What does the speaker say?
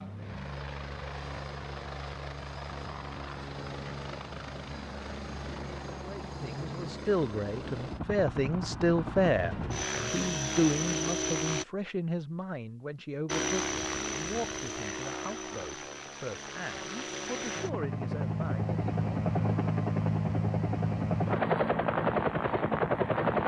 Still great, and fair things still fair. These doings must have been fresh in his mind when she overtook him and walked with him to the houseboat, first and, for the sure in his own mind,